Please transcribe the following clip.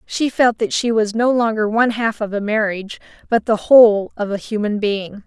She felt that she was no longer one half of a marriage, but the whole of a human being.